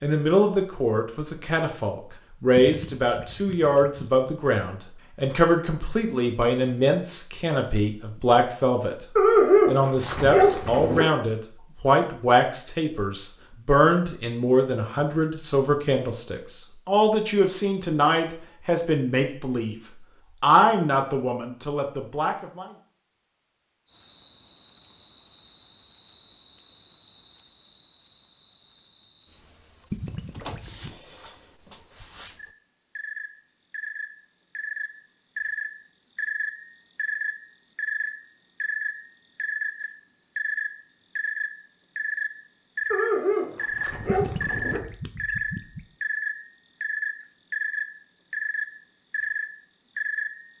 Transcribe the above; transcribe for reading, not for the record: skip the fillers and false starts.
In the middle of the court was a catafalque, raised about 2 yards above the ground, and covered completely by an immense canopy of black velvet, and on the steps all round it, white wax tapers burned in more than 100 silver candlesticks. All that you have seen tonight has been make-believe. I'm not the woman to let the black of my...